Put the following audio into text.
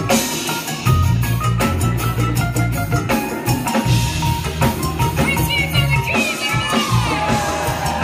(no speech)